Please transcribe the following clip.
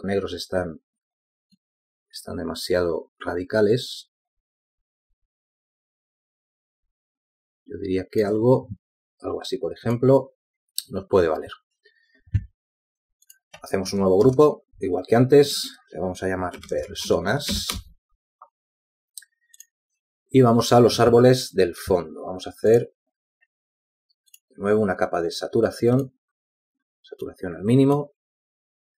negros están demasiado radicales. Yo diría que algo así, por ejemplo, nos puede valer. Hacemos un nuevo grupo, igual que antes, le vamos a llamar personas. Y vamos a los árboles del fondo. Vamos a hacer de nuevo una capa de saturación al mínimo.